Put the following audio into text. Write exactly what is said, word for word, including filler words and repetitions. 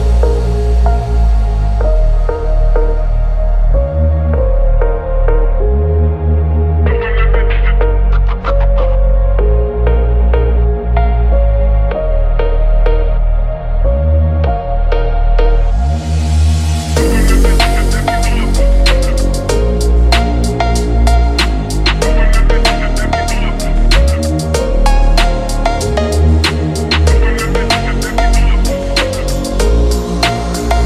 (no speech)